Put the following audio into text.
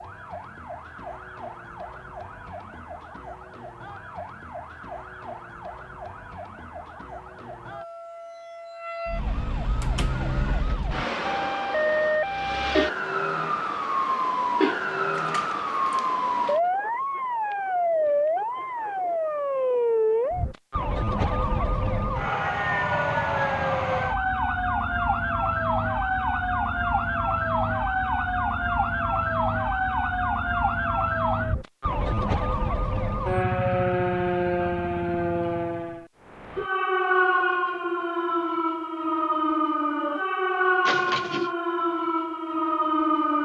(no speech)